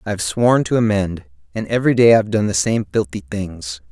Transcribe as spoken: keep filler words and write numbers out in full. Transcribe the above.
I've sworn to amend, and every day I've done the same filthy things.